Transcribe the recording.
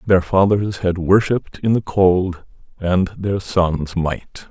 Their fathers had worshipped in the cold, and their sons might.